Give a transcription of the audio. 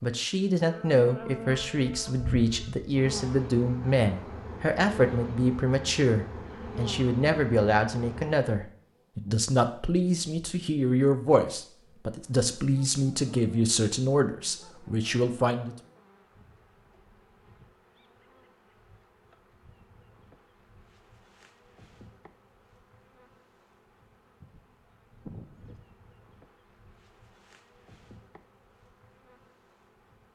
but she did not know if her shrieks would reach the ears of the doomed men. Her effort might be premature, and she would never be allowed to make another. "It does not please me to hear your voice, but it does please me to give you certain orders, which you will find..."